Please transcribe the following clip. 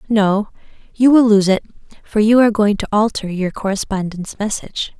No, you will lose it, for you are going to alter your correspondence message.